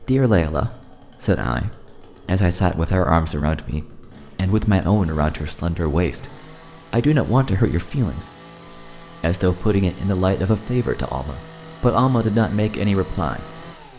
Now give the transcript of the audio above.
"Dear Layla," said I, as I sat with her arms around me, and with my own around her slender waist, "I do not want to hurt your feelings," as though putting it in the light of a favour to Alma. But Alma did not make any reply.